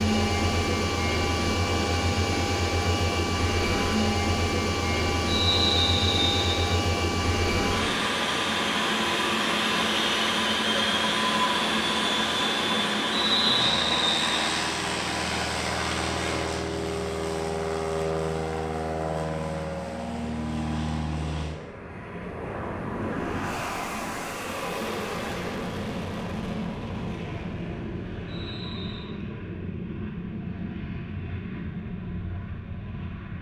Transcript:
(no speech)